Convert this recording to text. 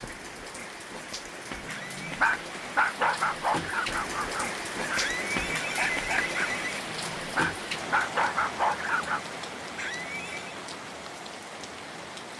(no speech)